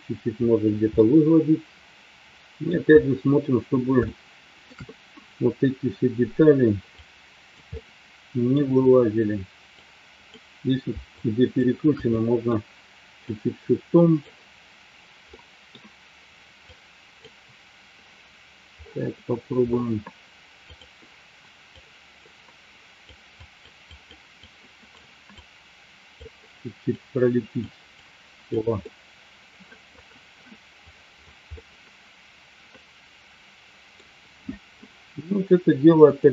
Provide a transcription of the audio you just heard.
чуть-чуть может где-то выгладить. И опять же смотрим, чтобы вот эти все детали не вылазили. Здесь вот, где перекручено, можно чуть-чуть шифтом. Так, попробуем. Чуть-чуть пролепить. О. Вот это дело опять